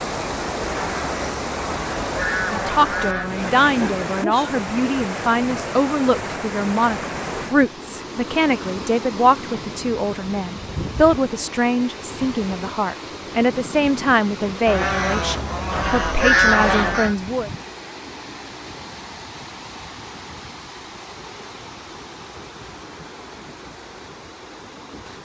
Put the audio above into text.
Talked over and dined over in all her beauty and fineness, overlooked through her monocle. Roots! Mechanically David walked with the two older men, filled with a strange sinking of the heart, and at the same time with a vague elation. Her patronizing friends would,